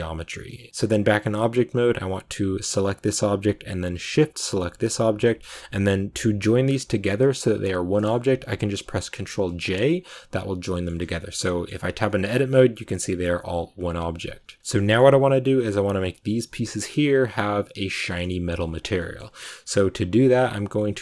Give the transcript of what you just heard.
geometry. So then back in object mode, I want to select this object and then shift select this object. And then to join these together so that they are one object, I can just press Ctrl J. That will join them together. So if I tap into edit mode, you can see they are all one object. So now what I want to do is I want to make these pieces here have a shiny metal material. So to do that, I'm going to